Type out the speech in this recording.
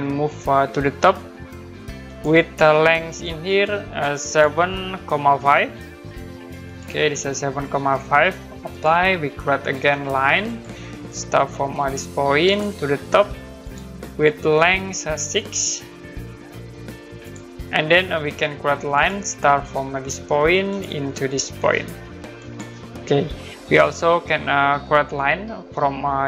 Move to the top with the length in here 7,5. Okay, this is 7,5. Apply. We create again line. Start from this point to the top with length 6. And then we can create line. Start from this point into this point. Okay. We also can create line from